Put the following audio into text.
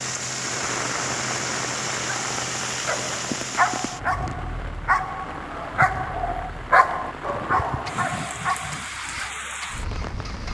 (no speech)